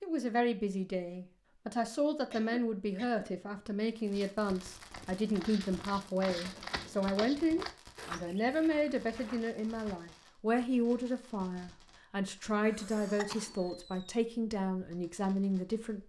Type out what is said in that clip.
It was a very busy day, but I saw that the men would be hurt if, after making the advance, I didn't greet them halfway. So I went in, and I never made a better dinner in my life, where he ordered a fire and tried to divert his thoughts by taking down and examining the different